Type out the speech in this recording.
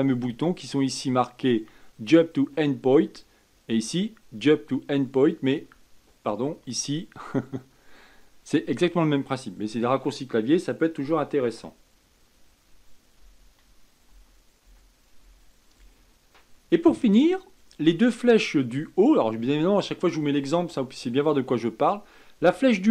fameux boutons qui sont ici marqués Jump to Endpoint et ici Jump to Endpoint, mais pardon, ici c'est exactement le même principe, mais c'est des raccourcis clavier, ça peut être toujours intéressant. Et pour finir, les deux flèches du haut, alors bien évidemment à chaque fois je vous mets l'exemple, ça vous puissiez bien voir de quoi je parle. La flèche du